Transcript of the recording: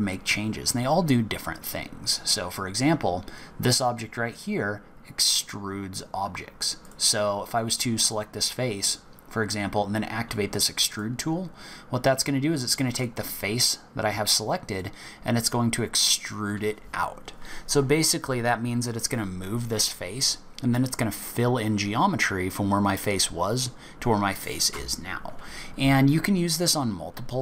make changes, and they all do different things. So for example, this object right here extrudes objects. So if I was to select this face, for example, and then activate this extrude tool, what that's going to do is it's going to take the face that I have selected and it's going to extrude it out. So basically that means that it's going to move this face and then it's going to fill in geometry from where my face was to where my face is now. And you can use this on multiple